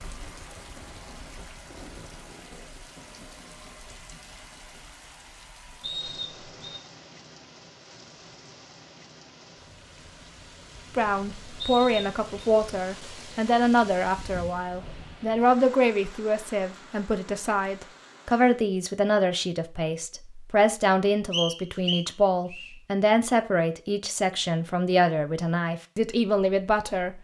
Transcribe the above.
Brown, pour in a cup of water, and then another after a while. Then rub the gravy through a sieve and put it aside. Cover these with another sheet of paste. Press down the intervals between each ball, and then separate each section from the other with a knife. Dip it evenly with butter